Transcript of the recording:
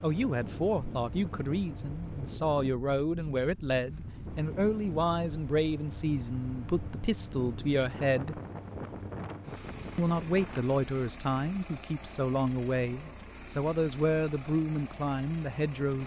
Oh, you had forethought, you could reason, and saw your road and where it led, and early wise and brave in season put the pistol to your head. You will not wait the loiterer's time who keeps so long away. So others wear the broom and climb the hedgerows